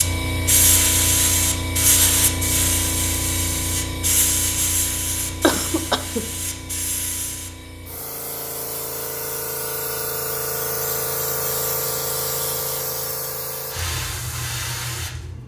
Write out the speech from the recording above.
(no speech)